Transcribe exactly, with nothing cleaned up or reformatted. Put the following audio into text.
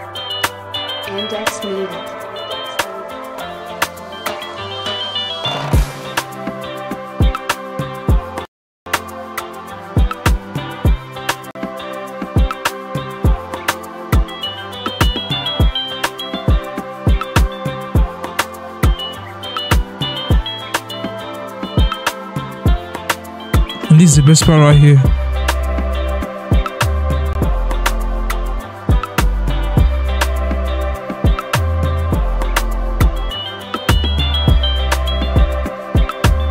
Index Media. And this is the best part right here.